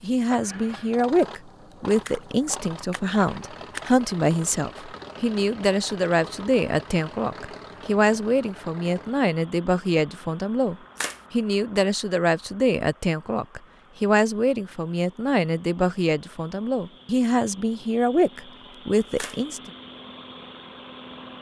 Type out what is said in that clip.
He has been here a week, with the instinct of a hound, hunting by himself. He knew that I should arrive today at 10 o'clock. He was waiting for me at 9 at the Barrière de Fontainebleau. He knew that I should arrive today at 10 o'clock. He was waiting for me at 9 at the Barrière de Fontainebleau. He has been here a week, with the instinct.